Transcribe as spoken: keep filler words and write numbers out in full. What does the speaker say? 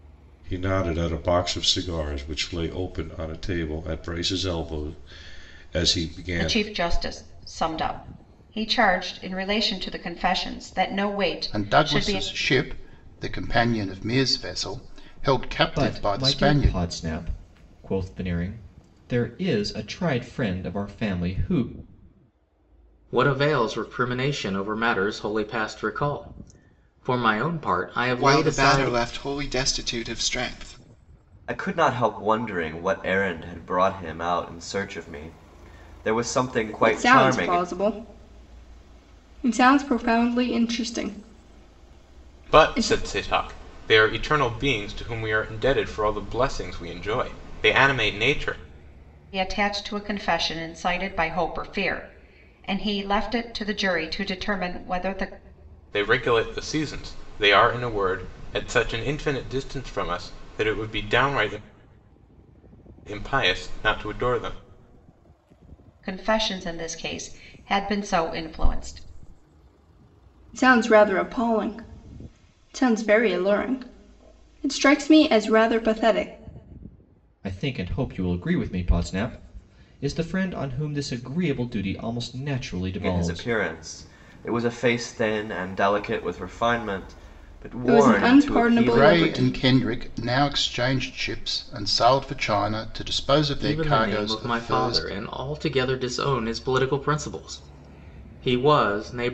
He nodded at a box of cigars which lay open on a table at Bryce's elbow as he began. The Chief Justice summed up. He charged, in relation to the confessions, that no weight and Douglas's should be... ship, the companion of Meare's vessel, held captive but, by the my Spaniard. Dear Podsnap, quoth Veneering, there is a tried friend of our family who... What avails recrimination over matters wholly past recall? For my own part, I have While laid aside... While the matter left wholly destitute of strength. I could not help wondering what errand had brought him out in search of me. There was something quite it sounds charming... plausible. It sounds profoundly interesting. But, it's... said Setoc, they are eternal beings to whom we are indebted for all the blessings we enjoy. They animate nature. He attached to a confession incited by hope or fear, and he left it to the jury to determine whether the... They regulate the seasons. They are, in a word, at such an infinite distance from us that it would be downright impious not to adore them. Confessions in this case had been so influenced. It sounds rather appalling. It sounds very alluring. It strikes me as rather pathetic. I think and hope you will agree with me, Podsnap, is the friend on whom this agreeable duty almost naturally devolves. In his appearance, it was a face thin and delicate with refinement, but worn into a Gray and Kendrick now exchanged ships and sailed for China to dispose of their Even cargoes the name of my father, and altogether disown his political principles. He was, nay,